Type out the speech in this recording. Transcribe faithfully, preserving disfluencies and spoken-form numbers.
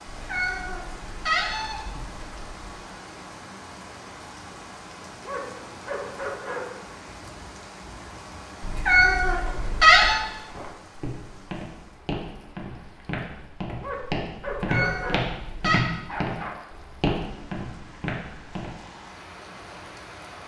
(no speech)